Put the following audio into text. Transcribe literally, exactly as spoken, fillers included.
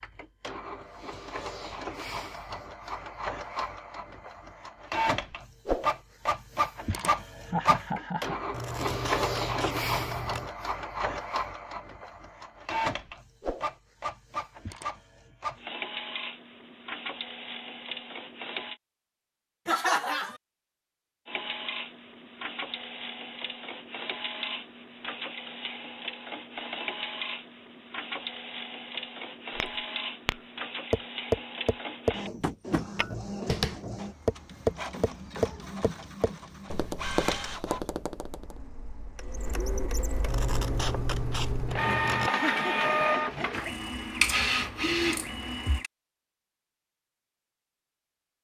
(no speech)